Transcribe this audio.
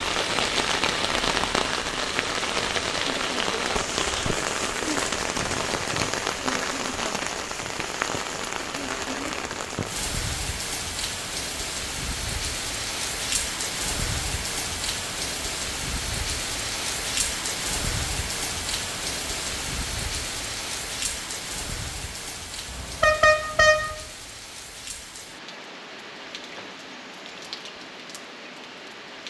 (no speech)